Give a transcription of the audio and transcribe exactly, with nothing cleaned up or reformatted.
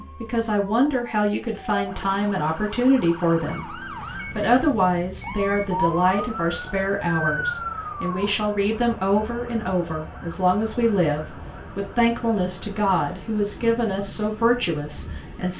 because I wonder how you could find time and opportunity for them. But otherwise they are the delight of our spare hours, and we shall read them over and over as long as we live, with thankfulness to God who has given us so virtuous and